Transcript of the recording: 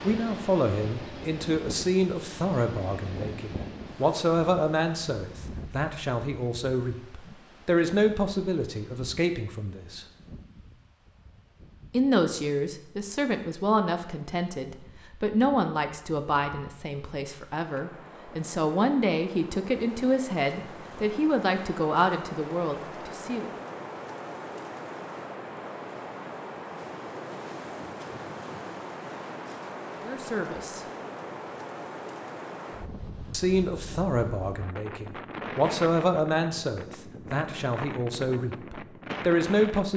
We now follow him into a scene of thorough bargain making. Whatsoever a man soweth, that shall he also reap. There is no possibility of escaping from this. In those years the servant was well enough contented, but no one likes to abide in the same place forever, and so one day he took it into his head that he would like to go out into the world to see what your service. Scene of thorough bargain making. Whatsoever a man soweth, that shall he also reap. There is no possibility